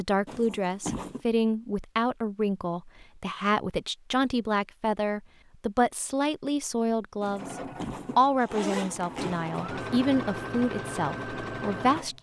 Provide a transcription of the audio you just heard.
The dark blue dress, fitting without a wrinkle, the hat with its jaunty black feather, the but slightly soiled gloves, all representing self-denial, even of food itself, were vast